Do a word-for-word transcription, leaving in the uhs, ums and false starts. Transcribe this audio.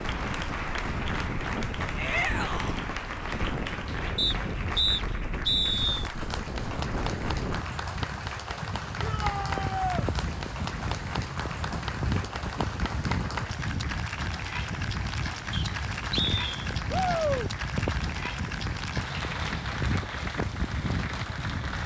(no speech)